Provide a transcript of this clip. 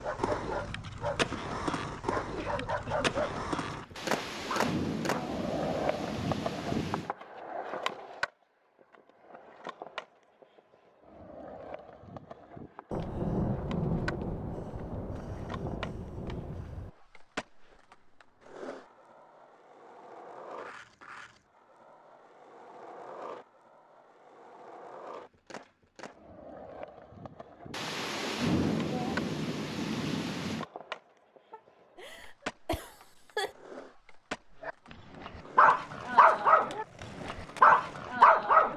(no speech)